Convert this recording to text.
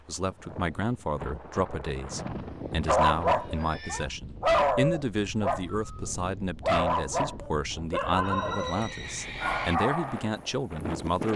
was left with my grandfather, Drupides, and is now in my possession. In the division of the earth Poseidon obtained as his portion the island of Atlantis, and there he begat children whose mother